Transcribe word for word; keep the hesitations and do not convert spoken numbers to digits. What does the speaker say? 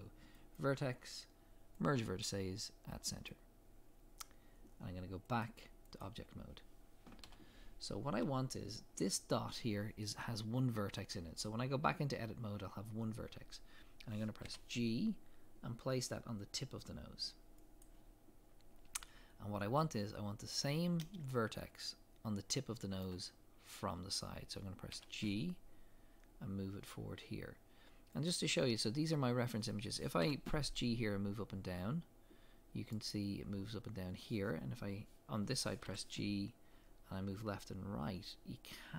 vertex, merge vertices at center. And I'm going to go back to object mode. So what I want is this dot here is has one vertex in it. So when I go back into edit mode, I'll have one vertex. And I'm going to press G and place that on the tip of the nose. And what I want is I want the same vertex on the tip of the nose from the side. So I'm going to press G and move it forward here. And just to show you, so these are my reference images. If I press G here and move up and down, you can see it moves up and down here. And if I on this side press G and I move left and right, you